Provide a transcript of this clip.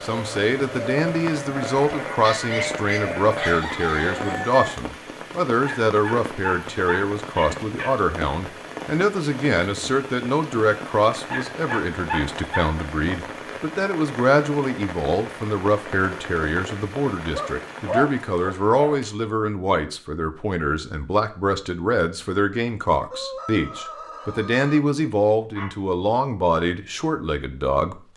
Some say that the Dandy is the result of crossing a strain of rough-haired terriers with Dachshund, others that a rough-haired terrier was crossed with the Otterhound, and others again assert that no direct cross was ever introduced to found the breed, but that it was gradually evolved from the rough-haired terriers of the Border District. The Derby colors were always liver and whites for their pointers and black-breasted reds for their gamecocks, each. But the Dandy was evolved into a long-bodied, short-legged dog,